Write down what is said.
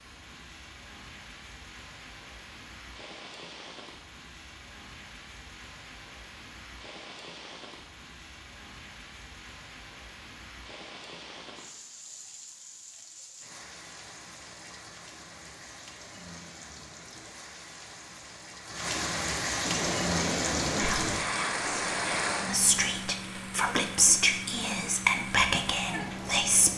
The street, from lips to ears and back again, they